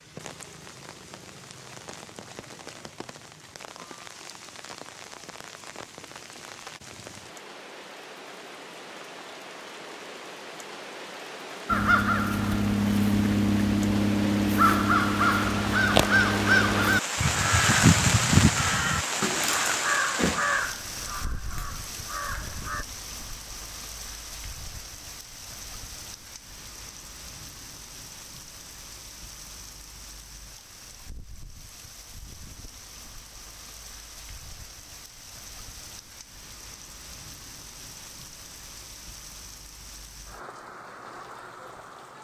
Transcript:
(no speech)